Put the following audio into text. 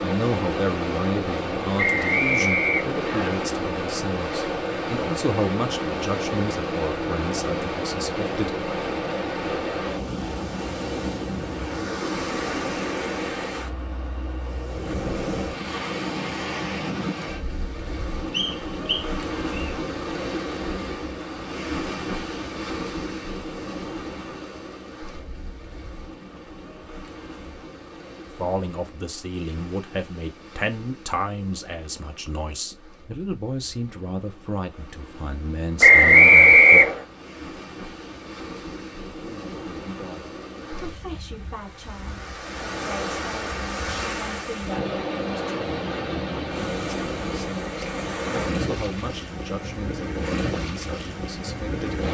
They know how very reliable they are to delusion when it relates to themselves, and also how much their judgments and our praise are to be suspected. Falling off the ceiling would have made 10 times as much noise. The little boy seemed rather frightened to find the man standing on the floor. Confess, you bad child, said Grace hurriedly, putting one finger over his chin. And also how much the judgments of our friends are to be suspected.